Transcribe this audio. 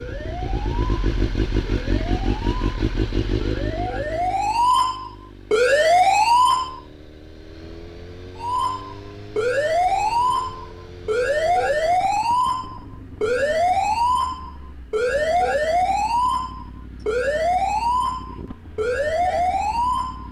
(no speech)